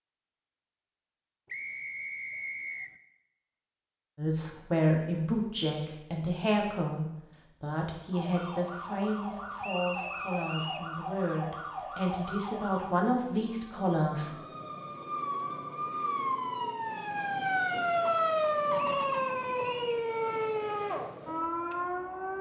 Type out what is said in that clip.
Were a bootjack and a hair-comb, but he had the finest false collars in the world, and it is about one of these collars